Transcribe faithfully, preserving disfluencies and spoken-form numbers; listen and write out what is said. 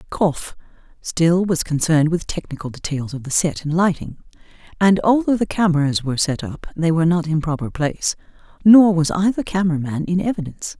Koff still was concerned with technical details of the set and lighting, and although the cameras were set up, they were not in proper place, nor was either cameraman in evidence.